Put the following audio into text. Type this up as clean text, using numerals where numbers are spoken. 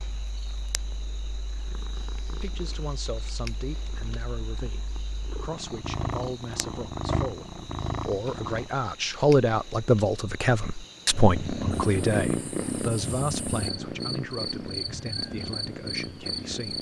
Pictures to oneself some deep and narrow ravine, across which an old mass of rock has fallen, or a great arch hollowed out like the vault of a cavern. At this point, on a clear day, those vast plains which uninterruptedly extend to the Atlantic Ocean can be seen.